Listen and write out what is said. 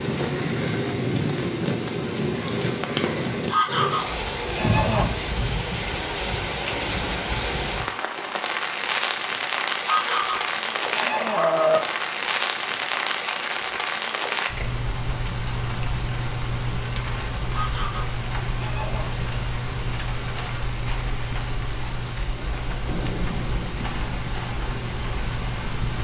(no speech)